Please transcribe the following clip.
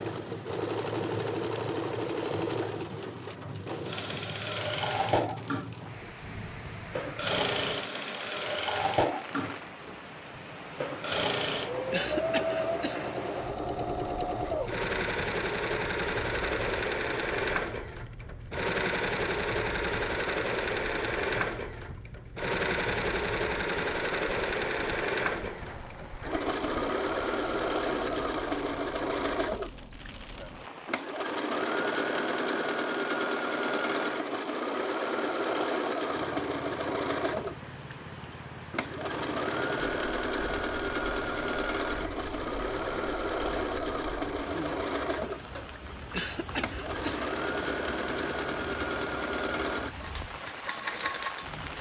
(no speech)